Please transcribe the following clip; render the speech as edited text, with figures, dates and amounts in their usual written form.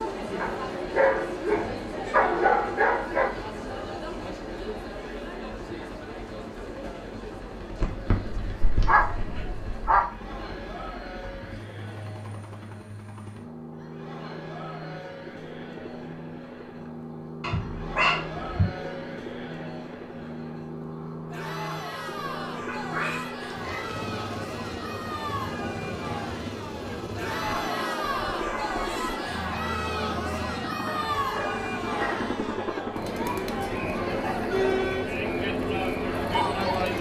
(no speech)